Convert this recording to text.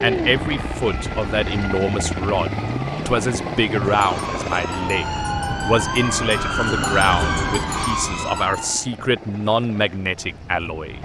and every foot of that enormous rod, it was as big around as my leg, was insulated from the ground with pieces of our secret non-magnetic alloy.